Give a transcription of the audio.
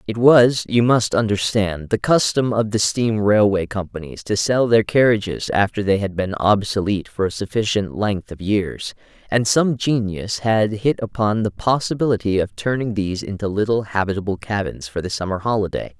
It was, you must understand, the custom of the steam railway companies to sell their carriages after they had been obsolete for a sufficient length of years, and some genius had hit upon the possibility of turning these into little habitable cabins for the summer holiday.